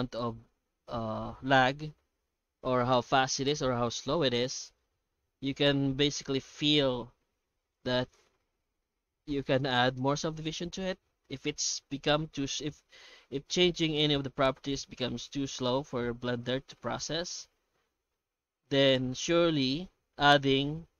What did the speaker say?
of lag, or how fast it is or how slow it is, you can basically feel that you can add more subdivision to it. If it's become too, if changing any of the properties becomes too slow for your Blender to process, then surely adding